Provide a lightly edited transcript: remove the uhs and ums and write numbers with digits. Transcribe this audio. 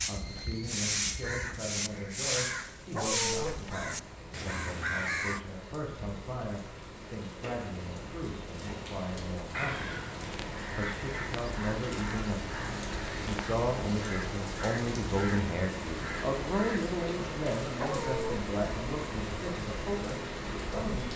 proceeding, and then get inside another door, he goes into occupied. Then when the conversation at first held fire, things gradually increased and required more passages. But Chichikov never even noticed them. He saw in the distance only the golden-haired youth, a grown middle-aged man, all dressed in black and looking as fit as a poker, probably